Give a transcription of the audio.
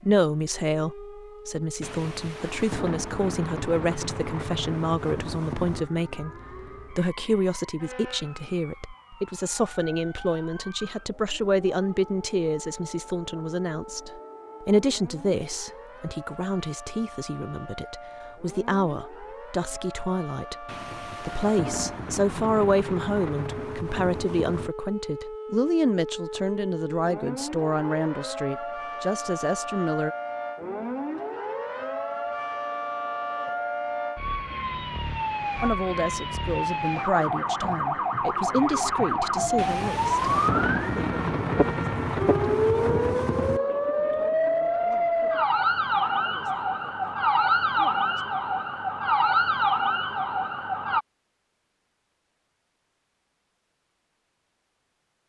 "No, Miss Hale," said Mrs. Thornton, her truthfulness causing her to arrest the confession Margaret was on the point of making, though her curiosity was itching to hear it. It was a softening employment, and she had to brush away the unbidden tears as Mrs. Thornton was announced. In addition to this, and he ground his teeth as he remembered it, was the hour, dusky twilight. The place, so far away from home and comparatively unfrequented. Lillian Mitchell turned into the dry goods store on Randall Street, just as Esther Miller one of old Essex girls had been the bride each time. It was indiscreet, to say the least.